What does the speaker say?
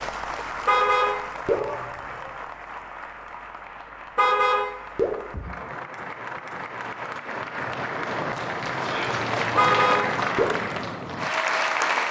(no speech)